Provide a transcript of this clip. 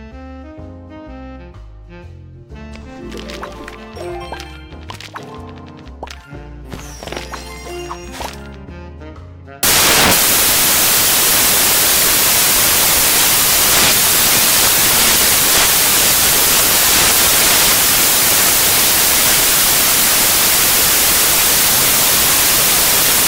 (no speech)